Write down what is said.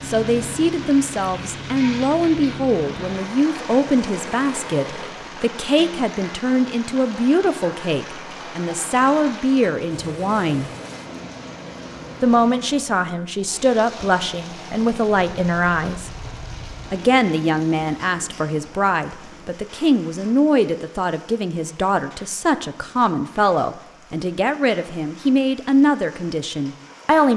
So they seated themselves, and lo and behold, when the youth opened his basket, the cake had been turned into a beautiful cake, and the sour beer into wine. The moment she saw him, she stood up blushing, and with a light in her eyes. Again the young man asked for his bride, but the king was annoyed at the thought of giving his daughter to such a common fellow, and to get rid of him he made another condition. "I only